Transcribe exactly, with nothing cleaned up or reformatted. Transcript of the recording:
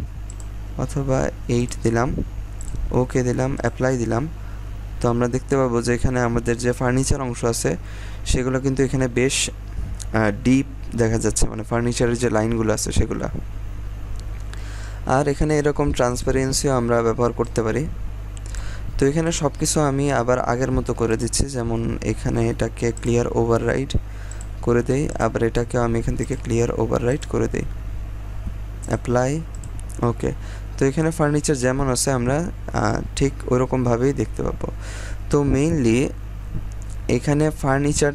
অথবা এইট দিলাম, ওকে দিলাম, অ্যাপ্লাই দিলাম। তো আমরা দেখতে পাবো যে এখানে আমাদের যে ফার্নিচার অংশ আছে সেগুলো কিন্তু এখানে বেশ ডিপ দেখা যাচ্ছে, মানে ফার্নিচারের যে লাইনগুলো আছে সেগুলো। আর এখানে এরকম ট্রান্সপারেন্সিও আমরা ব্যবহার করতে পারি। তো এখানে সব কিছু আমি আবার আগের মতো করে দিচ্ছি, যেমন এখানে এটাকে ক্লিয়ার ওভাররাইড করে দেই, আবার এটাকে আমি এখান থেকে ক্লিয়ার ওভাররাইড করে দেই, অ্যাপ্লাই, ওকে। তো এখানে ফার্নিচার যেমন আছে আমরা ঠিক ওইরকমভাবেই দেখতে পাবো। তো মেইনলি এখানে ফার্নিচার